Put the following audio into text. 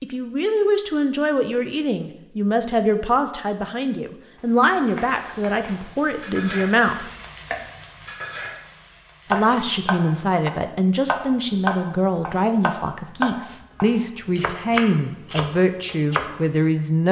If you really wish to enjoy what you are eating, you must have your paws tied behind you, and lie on your back so that I can pour it into your mouth." At last she came in sight of it, and just then she met a girl driving a flock of geese. "At least we tame a virtue where there is no